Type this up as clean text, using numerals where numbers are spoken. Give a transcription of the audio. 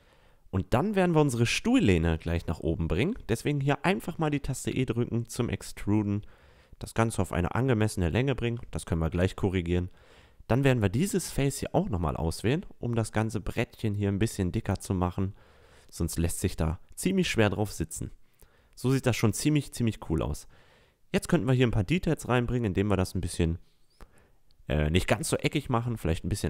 Und dann werden wir unsere Stuhllehne gleich nach oben bringen. Deswegen hier einfach mal die Taste E drücken zum Extruden. Das Ganze auf eine angemessene Länge bringen. Das können wir gleich korrigieren. Dann werden wir dieses Face hier auch nochmal auswählen, um das ganze Brettchen hier ein bisschen dicker zu machen. Sonst lässt sich da ziemlich schwer drauf sitzen. So sieht das schon ziemlich cool aus. Jetzt könnten wir hier ein paar Details reinbringen, indem wir das ein bisschen nicht ganz so eckig machen, vielleicht ein bisschen